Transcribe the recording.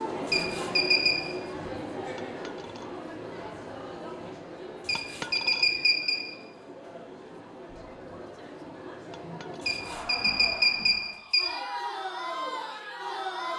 (no speech)